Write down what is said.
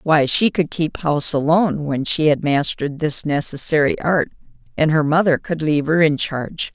Why, she could keep house alone when she had mastered this necessary art, and her mother could leave her in charge.